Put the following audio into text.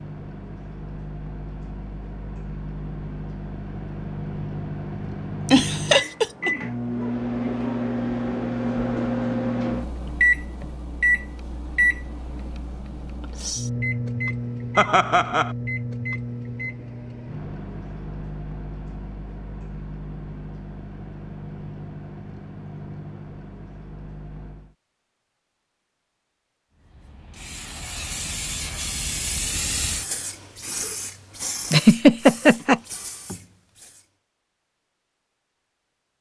(no speech)